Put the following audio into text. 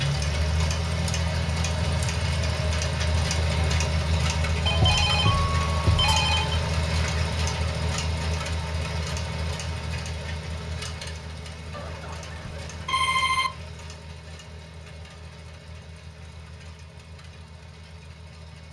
(no speech)